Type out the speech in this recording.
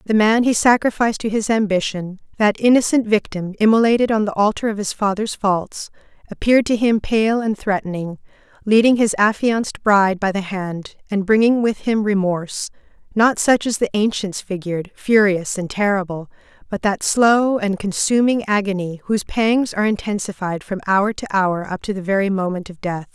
the man he sacrificed to his ambition, that innocent victim immolated on the altar of his father's faults, appeared to him pale and threatening, leading his affianced bride by the hand and bringing with him remorse, not such as the ancients figured, furious and terrible, but that slow and consuming agony whose pangs are intensified from hour to hour up to the very moment of death.